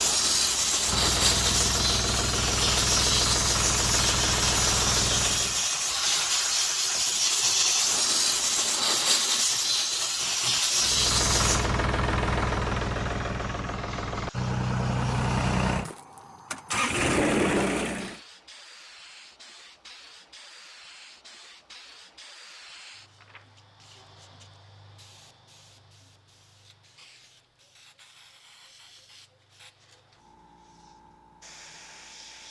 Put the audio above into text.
(no speech)